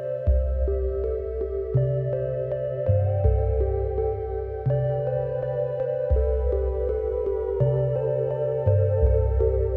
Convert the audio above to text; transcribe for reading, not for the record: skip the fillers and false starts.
(no speech)